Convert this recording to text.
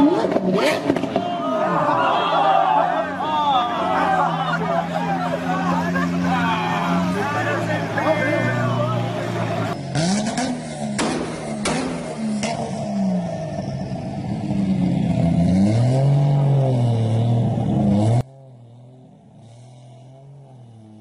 (no speech)